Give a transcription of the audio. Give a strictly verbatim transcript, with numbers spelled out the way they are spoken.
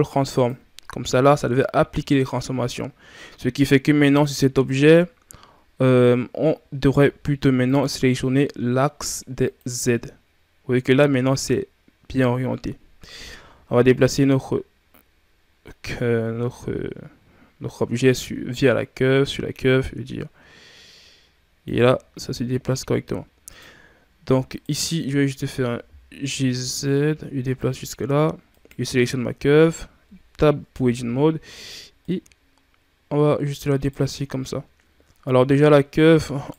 transform. Comme ça là, ça devait appliquer les transformations. Ce qui fait que maintenant sur cet objet, euh, on devrait plutôt maintenant sélectionner l'axe des Z. Vous voyez que là maintenant c'est bien orienté. On va déplacer notre, que, notre, notre objet sur, via la curve, sur la curve, je veux dire. Et là, ça se déplace correctement. Donc ici, je vais juste faire un G Z, je déplace jusque là, je sélectionne ma curve, tab pour Edit Mode, et on va juste la déplacer comme ça. Alors déjà la curve,